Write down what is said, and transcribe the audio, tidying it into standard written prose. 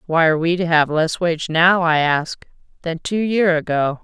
Why are we to have less wage now, I ask, than 2 years ago?